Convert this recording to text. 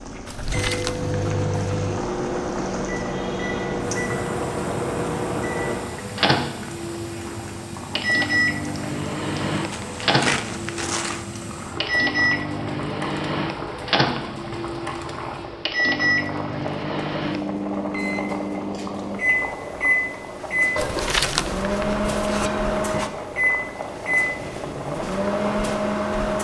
(no speech)